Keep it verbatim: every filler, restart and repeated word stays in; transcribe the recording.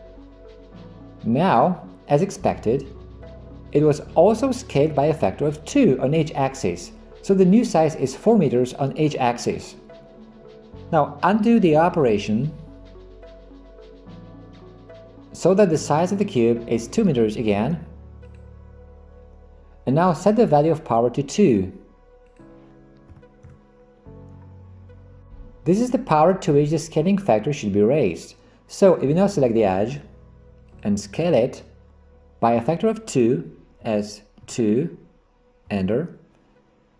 Now, as expected, it was also scaled by a factor of two on each axis, so the new size is four meters on each axis. Now undo the operation so that the size of the cube is two meters again, and now set the value of power to two. This is the power to which the scaling factor should be raised. So if we now select the edge and scale it by a factor of two as two, enter,